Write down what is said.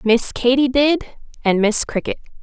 Miss Katy did, and Miss Cricket.